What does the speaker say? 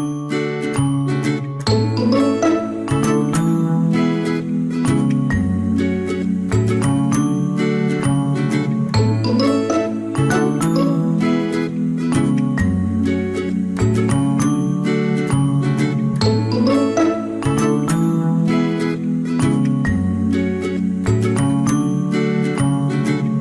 (no speech)